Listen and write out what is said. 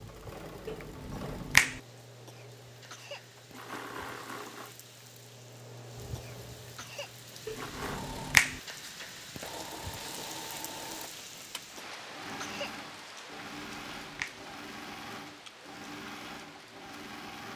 (no speech)